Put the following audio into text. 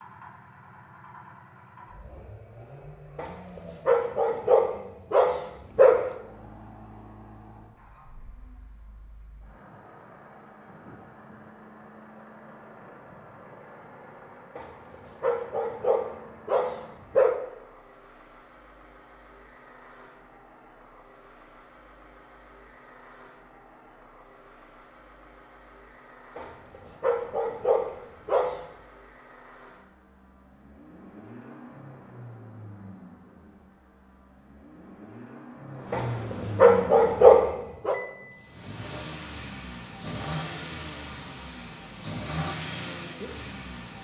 (no speech)